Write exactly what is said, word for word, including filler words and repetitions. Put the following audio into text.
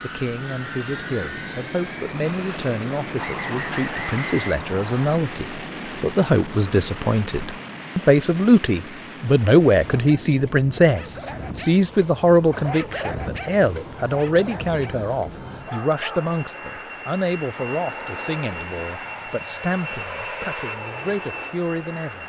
The king and his adherents had hoped that many returning officers would treat the prince's letter as a nullity, but the hope was disappointed. In face of Lootie, but nowhere could he see the princess. Seized with the horrible conviction that Airlip had already carried her off, he rushed amongst them, unable for wrath to sing any more, but stamping and cutting with greater fury than ever.